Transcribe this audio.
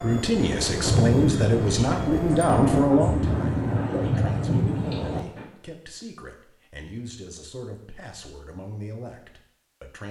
Rutinius explains that it was not written down for a long time, but transmitted orally, kept secret, and used as a sort of password among the elect.